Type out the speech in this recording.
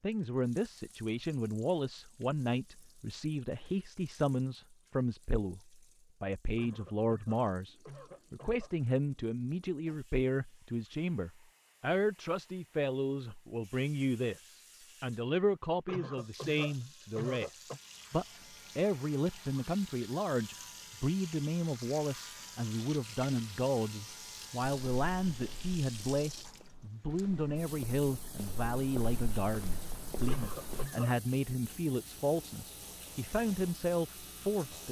Things were in this situation when Wallace, one night, received a hasty summons from his pillow by a page of Lord Mars, requesting him to immediately repair to his chamber. "Our trusty fellows will bring you this, and deliver copies of the same to the rest." But every lip in the country at large breathed the name of Wallace as they would have done as gods, while the lands that he had blessed bloomed on every hill and valley like a garden, bleeding, and had made him feel its falseness. He found himself forced